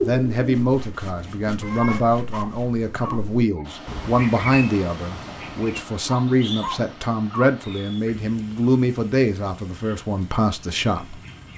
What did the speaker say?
Then heavy motor cars began to run about on only a couple of wheels, one behind the other, which for some reason upset Tom dreadfully and made him gloomy for days after the first one passed the shop.